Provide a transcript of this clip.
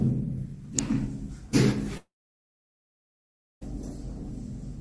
(no speech)